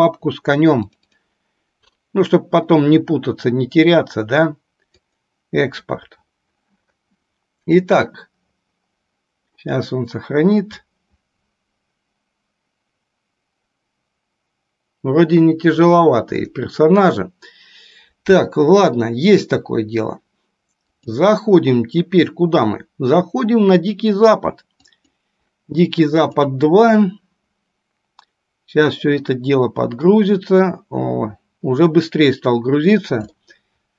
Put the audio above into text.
папку с конем. Ну, чтобы потом не путаться, не теряться, да? Экспорт. Итак, сейчас он сохранит. Вроде не тяжеловатые персонажи. Так, ладно, есть такое дело. Заходим теперь, куда мы? Заходим на Дикий Запад. Дикий Запад 2. Сейчас все это дело подгрузится. О, уже быстрее стал грузиться.